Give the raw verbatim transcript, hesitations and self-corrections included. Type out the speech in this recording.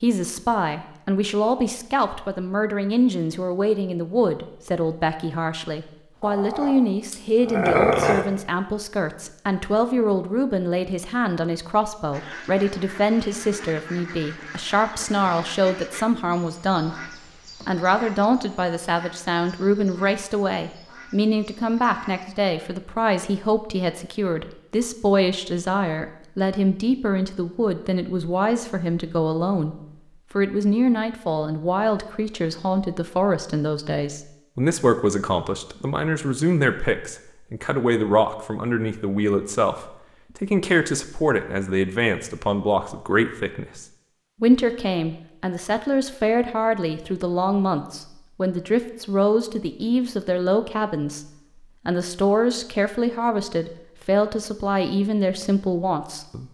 He's a spy, and we shall all be scalped by the murdering Injuns who are waiting in the wood, said old Becky harshly, while little Eunice hid in the old servant's ample skirts, and twelve-year-old Reuben laid his hand on his crossbow, ready to defend his sister if need be. A sharp snarl showed that some harm was done, and rather daunted by the savage sound, Reuben raced away, meaning to come back next day for the prize he hoped he had secured. This boyish desire led him deeper into the wood than it was wise for him to go alone, for it was near nightfall and wild creatures haunted the forest in those days. When this work was accomplished, the miners resumed their picks and cut away the rock from underneath the wheel itself, taking care to support it as they advanced upon blocks of great thickness. Winter came, and the settlers fared hardly through the long months, when the drifts rose to the eaves of their low cabins, and the stores, carefully harvested, failed to supply even their simple wants.